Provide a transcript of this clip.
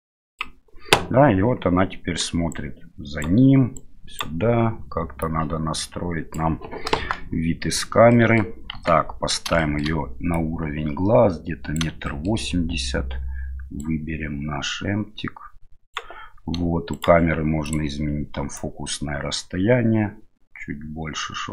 Да, и вот она теперь смотрит за ним. Сюда как-то надо настроить нам вид из камеры. Так, поставим ее на уровень глаз, где-то 1,80 м. Выберем наш эмптик. Вот, у камеры можно изменить там фокусное расстояние. Чуть больше, чтобы